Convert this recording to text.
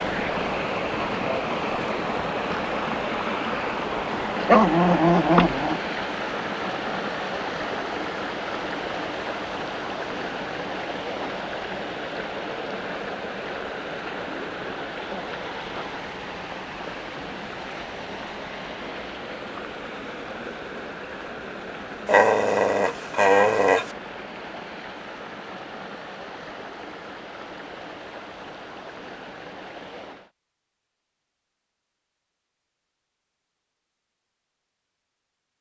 (no speech)